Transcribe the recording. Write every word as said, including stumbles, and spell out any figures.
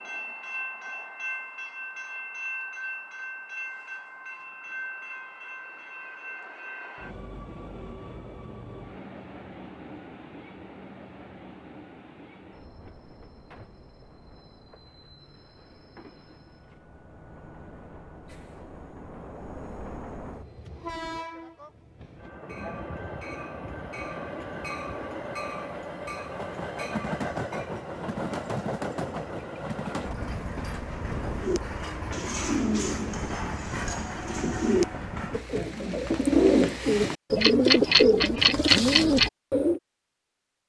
(no speech)